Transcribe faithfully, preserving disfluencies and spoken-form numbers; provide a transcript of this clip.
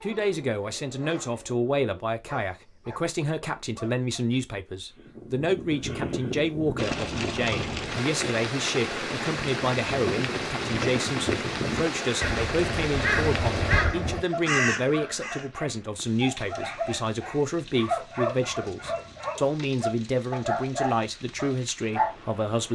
Two days ago I sent a note off to a whaler by a kayak, requesting her captain to lend me some newspapers. The note reached Captain J. Walker of the Jane, and yesterday his ship, accompanied by the heroine, Captain J. Simpson, approached us and they both came in to call upon me, each of them bringing the very acceptable present of some newspapers, besides a quarter of beef with vegetables, sole means of endeavouring to bring to light the true history of her husband.